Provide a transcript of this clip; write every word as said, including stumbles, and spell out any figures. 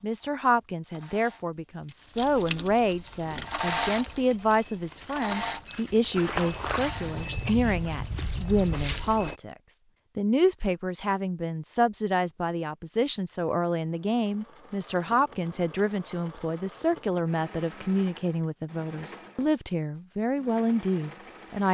Mister Hopkins had therefore become so enraged that, against the advice of his friend, he issued a circular sneering at women in politics. The newspapers having been subsidized by the opposition so early in the game, Mister Hopkins had driven to employ the circular method of communicating with the voters. I lived here very well indeed, and I